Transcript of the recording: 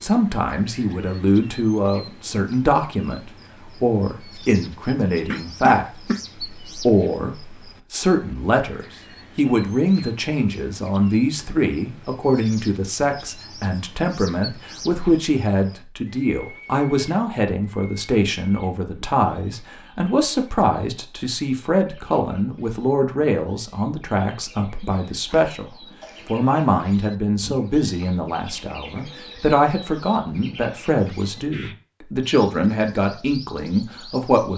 Sometimes he would allude to a certain document, or incriminating facts, or certain letters. He would ring the changes on these three according to the sex and temperament with which he had to deal. I was now heading for the station over the ties, and was surprised to see Fred Cullen with Lord Ralles on the tracks up by the special, for my mind had been so busy in the last hour that I had forgotten that Fred was due. The children had got inkling of what was